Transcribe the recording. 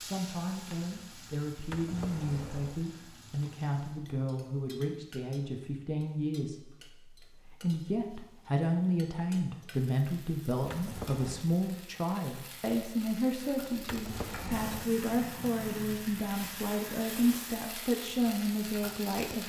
Some time ago, there appeared in the newspapers an account of a girl who had reached the age of 15 years, and yet had only attained the mental development of a small child. Facing in her certainty, passed through dark corridors and down a flight of earthen steps that shone in the vague light of